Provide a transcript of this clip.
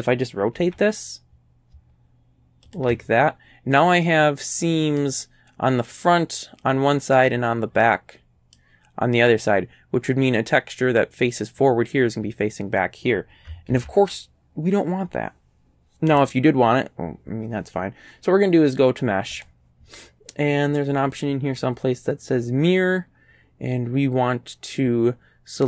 If I just rotate this like that, now I have seams on the front on one side and on the back on the other side, which would mean a texture that faces forward here is going to be facing back here. And of course, we don't want that. Now, if you did want it, well, I mean, that's fine. So what we're going to do is go to Mesh. And there's an option in here someplace that says Mirror. And we want to select